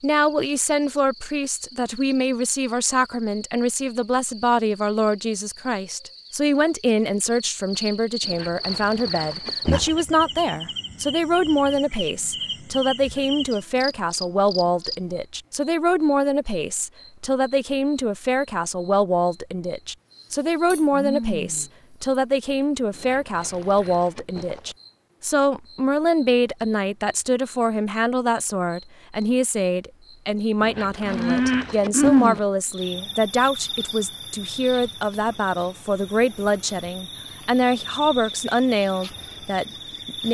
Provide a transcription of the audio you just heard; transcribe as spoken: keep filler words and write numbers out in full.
Now will ye send for a priest, that we may receive our sacrament, and receive the blessed body of our Lord Jesus Christ. So he went in and searched from chamber to chamber, and found her bed, but she was not there. So they rode more than a pace, till that they came to a fair castle well walled and ditched. So they rode more than a pace, till that they came to a fair castle well walled and ditched. So they rode more than a pace, till that they came to a fair castle well walled and ditched. So Merlin bade a knight that stood afore him handle that sword, and he essayed, and he might not handle it, again so marvellously, that doubt it was to hear of that battle for the great bloodshedding, and their hauberks unnailed, that